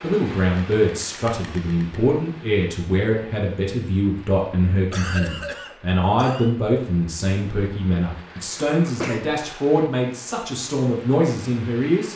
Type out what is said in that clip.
The little brown bird strutted with an important air to where it had a better view of Dot and her companion, and eyed them both in the same perky manner. The stones as they dashed forward made such a storm of noises in her ears